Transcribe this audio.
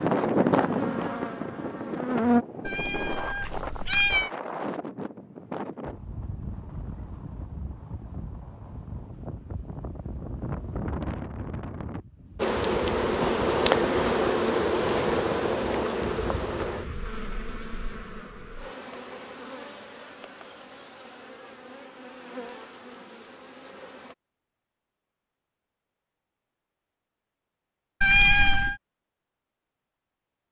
(no speech)